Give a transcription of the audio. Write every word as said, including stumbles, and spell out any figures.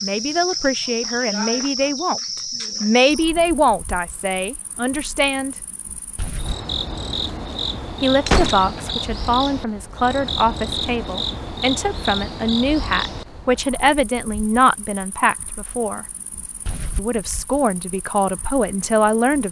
Maybe they'll appreciate her and maybe they won't. Maybe they won't, I say. Understand? He lifted a box which had fallen from his cluttered office table and took from it a new hat which had evidently not been unpacked before. I would have scorned to be called a poet until I learned of